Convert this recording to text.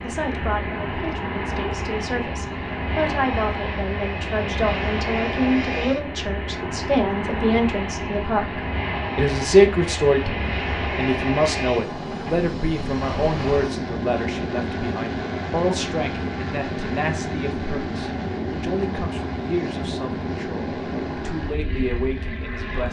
The sight brought my patron instincts to the surface, but I baffled them and trudged on until I came to the little church that stands at the entrance to the park. It is a sacred story to me, and if you must know it, let it be from her own words in the letter she left behind her. Moral strength and that tenacity of purpose, which only comes from years of self-control, too lately awakened in his blessed